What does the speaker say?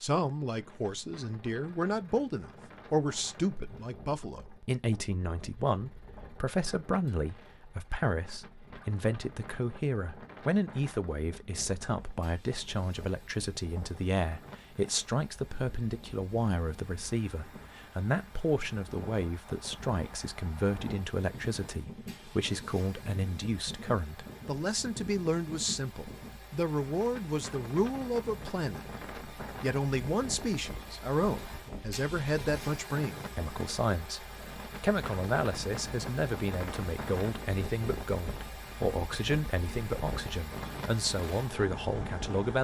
Some, like horses and deer, were not bold enough, or were stupid like buffalo. In 1891, Professor Brunley of Paris invented the coherer. When an ether wave is set up by a discharge of electricity into the air, it strikes the perpendicular wire of the receiver, and that portion of the wave that strikes is converted into electricity, which is called an induced current. The lesson to be learned was simple. The reward was the rule of a planet. Yet only one species, our own, has ever had that much brain. Chemical science. Chemical analysis has never been able to make gold anything but gold, or oxygen anything but oxygen, and so on through the whole catalogue of elements.